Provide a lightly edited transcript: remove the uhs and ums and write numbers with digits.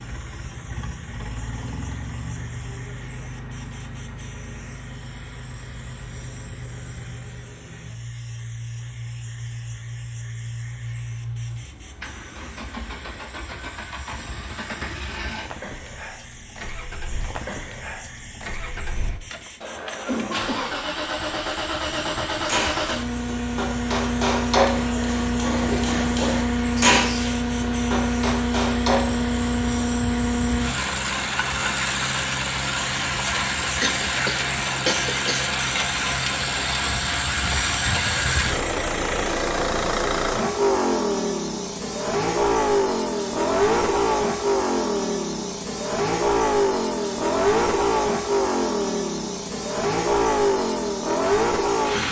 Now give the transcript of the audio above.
(no speech)